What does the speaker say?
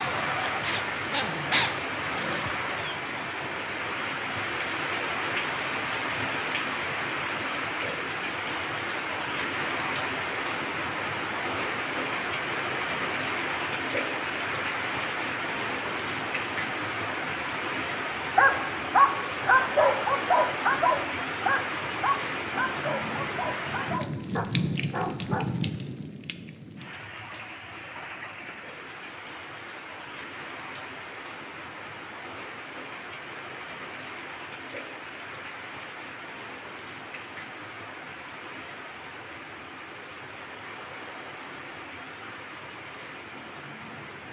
(no speech)